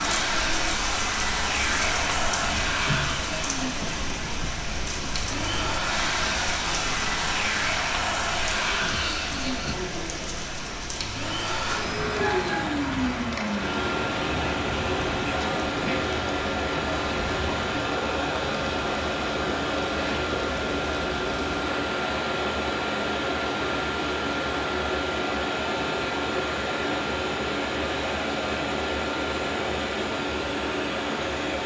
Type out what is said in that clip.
(no speech)